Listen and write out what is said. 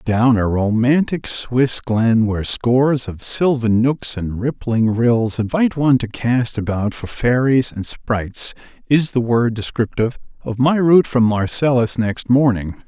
down a romantic Swiss glen where scores of sylvan nooks and rippling rills invite one to cast about for fairies and sprites is the word descriptive of my route from Marcellus next morning.